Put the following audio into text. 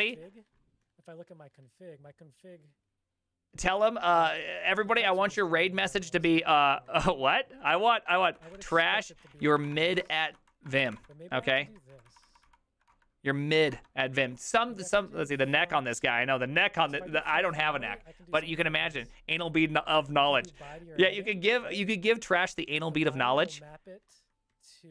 If I look at my config, Tell him, everybody, I want your raid message to be, what? I want trash your mid at Vim, okay? You're mid at Vim. Let's see, the neck on this guy. I know the neck on I don't have a neck, but you can imagine anal bead of knowledge. Yeah, you could give Trash the anal bead of knowledge.